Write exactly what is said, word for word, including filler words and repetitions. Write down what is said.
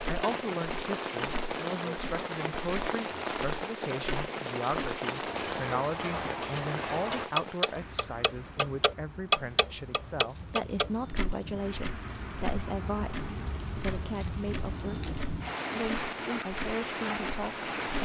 I also learned history and was instructed in poetry, versification, geography, phrenology, and in all the outdoor exercises in which every prince should excel. That is not congratulation, that is advice, said the cat made of worsted. Prince, I encouraged him to talk.